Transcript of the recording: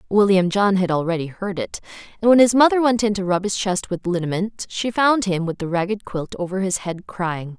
William John had already heard it, and when his mother went in to rub his chest with liniment, she found him with the ragged quilt over his head crying.